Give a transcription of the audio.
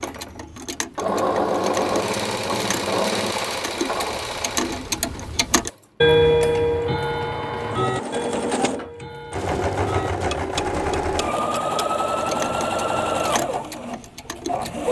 (no speech)